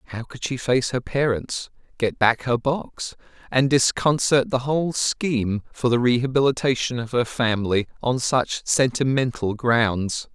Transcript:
How could she face her parents, get back her box, and disconcert the whole scheme for the rehabilitation of her family on such sentimental grounds?